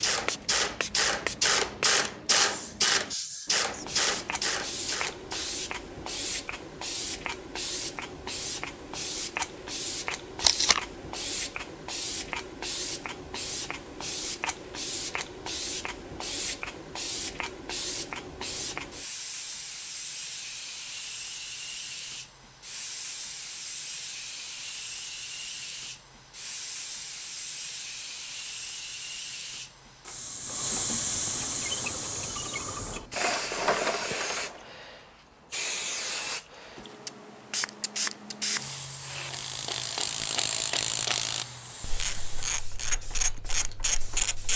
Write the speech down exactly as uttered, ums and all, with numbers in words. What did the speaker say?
(no speech)